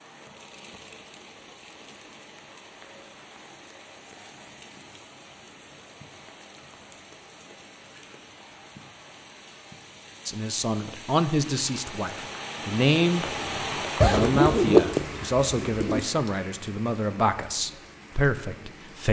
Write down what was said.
And his son on his deceased wife. The name Amalthea is also given by some writers to the mother of Bacchus. Perfect.